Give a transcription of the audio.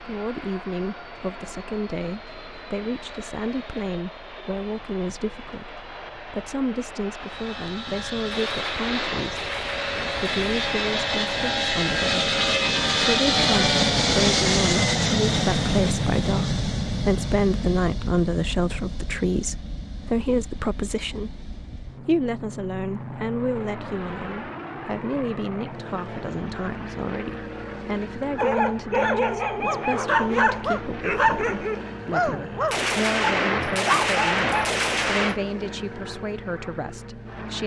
Toward evening of the second day, they reached a sandy plain where walking was difficult, but some distance before them they saw a group of palm trees, with many curious cliffs on the way. So they decided, grazing on, to reach that place by dark, and spend the night under the shelter of the trees. So here's the proposition. You let us alone, and we'll let you alone. I've nearly been nicked 6 times already, and if they're going into dangers, it's best for me to keep up with them. Lovely. Nora went in for a night, but in vain did she persuade her to rest. She